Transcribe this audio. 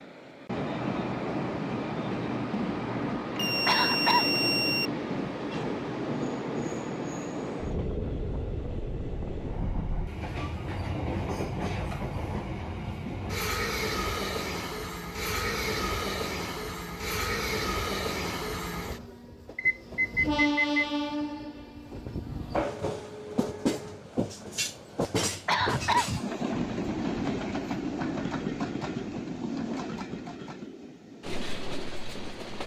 (no speech)